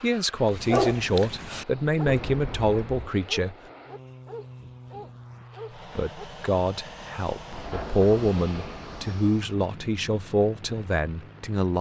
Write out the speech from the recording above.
He has qualities, in short, that may make him a tolerable creature. But God help the poor woman to whose lot he shall fall till then, till